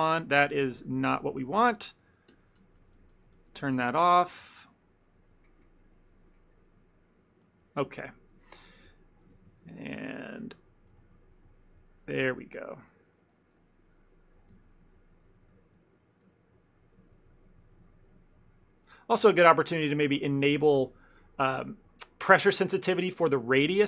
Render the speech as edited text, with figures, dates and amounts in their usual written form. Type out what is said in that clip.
on. That is not what we want. Turn that off. Okay. And there we go. Also a good opportunity to maybe enable pressure sensitivity for the radius